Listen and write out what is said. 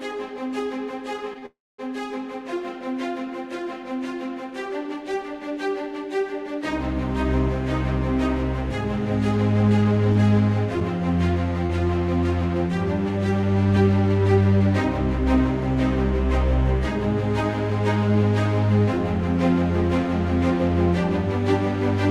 (no speech)